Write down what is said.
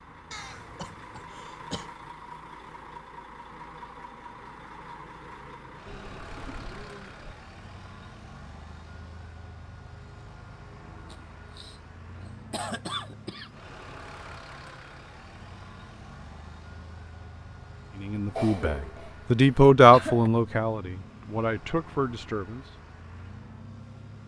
In the food bag. The depot doubtful in locality. What I took for a disturbance.